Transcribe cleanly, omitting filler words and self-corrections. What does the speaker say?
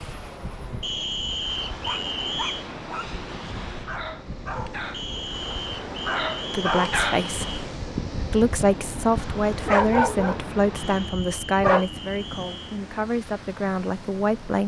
To the black space. It looks like soft white feathers and it floats down from the sky when it's very cold and covers up the ground like a white blanket.